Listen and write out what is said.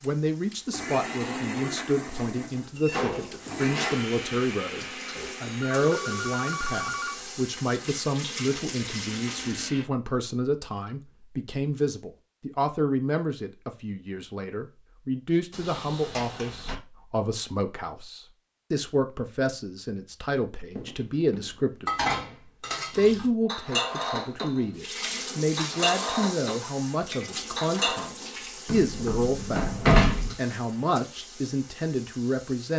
When they reached the spot where the Indians stood pointing into the thicket that fringed the military road, a narrow and blind path, which might with some little inconvenience receive one person at a time, became visible. The author remembers it a few years later, reduced to the humble office of a smokehouse. This work professes in its title page to be a descriptive one. They who will take the trouble to read it may be glad to know how much of its contents is literal fact, and how much is intended to represent